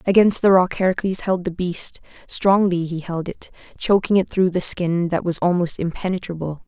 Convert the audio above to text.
Against the rock Heracles held the beast. Strongly he held it, choking it through the skin that was almost impenetrable.